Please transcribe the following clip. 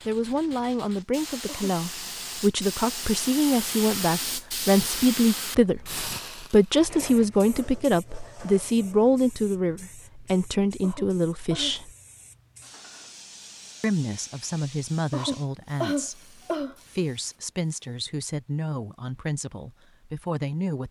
There was one lying on the brink of the canal, which the cock, perceiving as he went back, ran speedily thither. But just as he was going to pick it up, the seed rolled into the river and turned into a little fish. Grimness of some of his mother's old aunts. Fierce spinsters who said no on principle before they knew what